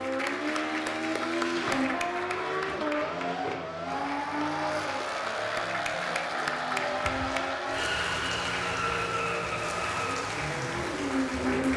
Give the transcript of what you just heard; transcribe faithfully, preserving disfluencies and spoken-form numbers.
(no speech)